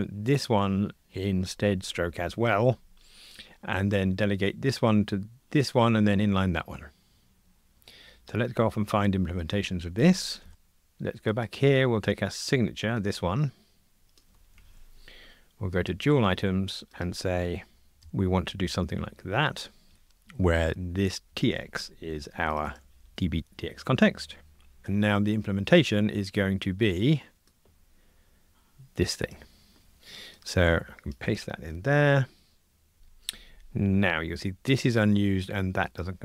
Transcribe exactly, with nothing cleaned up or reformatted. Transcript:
this one instead stroke as well, and then delegate this one to this one and then inline that one. So let's go off and find implementations of this. Let's go back here. We'll take our signature, this one. We'll go to dual items and say we want to do something like that, where this T X is our D B T X context. And now the implementation is going to be this thing. So I can paste that in there. Now you'll see this is unused and that doesn't